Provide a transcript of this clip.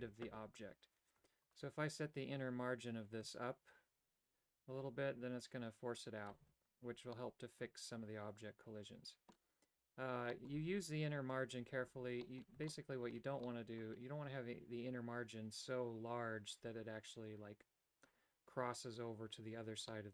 of the object. So if I set the inner margin of this up a little bit, then it's going to force it out, which will help to fix some of the object collisions. You use the inner margin carefully. Basically what you don't want to do, you don't want to have the inner margin so large that it actually like crosses over to the other side of